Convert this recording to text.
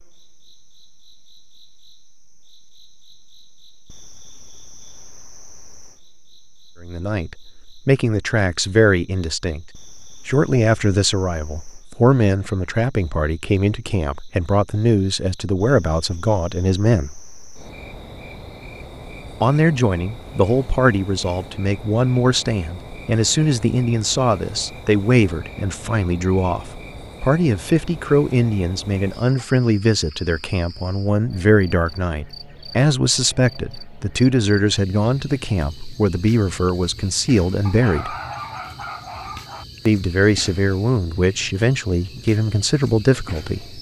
during the night, making the tracks very indistinct. Shortly after this arrival, 4 men from the trapping party came into camp and brought the news as to the whereabouts of Gaunt and his men. On their joining, the whole party resolved to make one more stand, and as soon as the Indians saw this, they wavered and finally drew off. A party of 50 Crow Indians made an unfriendly visit to their camp on one very dark night. As was suspected, the 2 deserters had gone to the camp where the beaver fur was concealed and buried. He received a very severe wound which eventually gave him considerable difficulty.